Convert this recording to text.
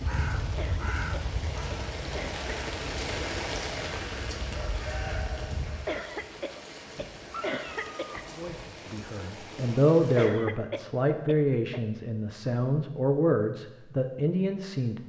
Be heard, and though there were but slight variations in the sounds or words, the Indians seemed